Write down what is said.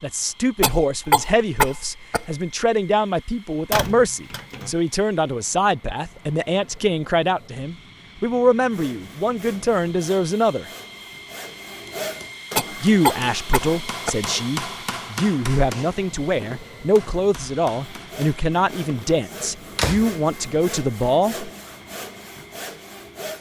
That stupid horse with his heavy hoofs has been treading down my people without mercy. So he turned onto a side path, and the Ant King cried out to him, "We will remember you. One good turn deserves another." "You, Ashputtel," said she, "you who have nothing to wear, no clothes at all, and who cannot even dance, you want to go to the ball?"